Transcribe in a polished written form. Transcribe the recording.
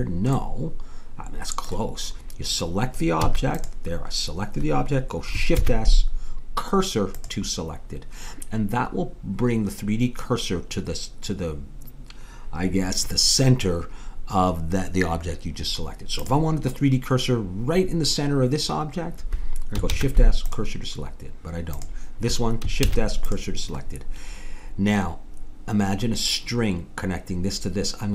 No. I mean, that's close. You select the object. There, I selected the object. Go Shift-S, cursor to selected. And that will bring the 3D cursor to the I guess, the center of the object you just selected. So if I wanted the 3D cursor right in the center of this object, I go Shift-S, cursor to selected, but I don't. This one, Shift-S, cursor to selected. Now, imagine a string connecting this to this.